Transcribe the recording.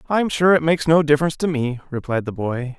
"I'm sure it makes no difference to me," replied the boy.